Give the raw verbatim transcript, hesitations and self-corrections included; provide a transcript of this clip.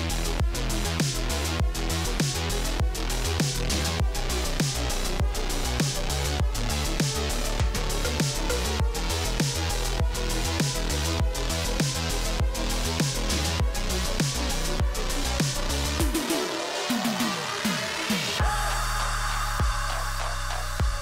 (no speech)